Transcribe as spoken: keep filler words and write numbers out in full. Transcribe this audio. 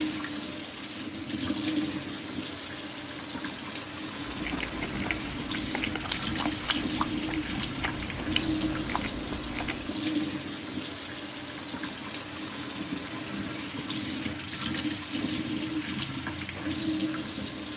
(no speech)